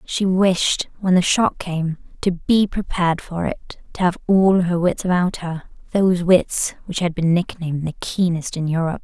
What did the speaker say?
She wished, when the shock came, to be prepared for it, to have all her wits about her, those wits which had been nicknamed the keenest in Europe.